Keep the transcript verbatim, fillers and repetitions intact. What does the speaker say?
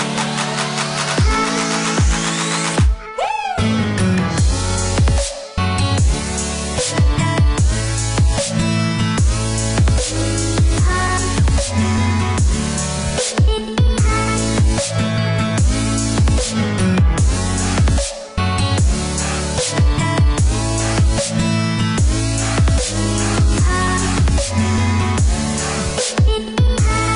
(no speech)